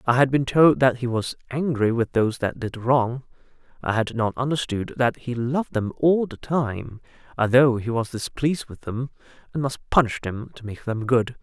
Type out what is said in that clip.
I had been told that he was angry with those that did wrong. I had not understood that he loved them all the time, although he was displeased with them, and must punish them to make them good.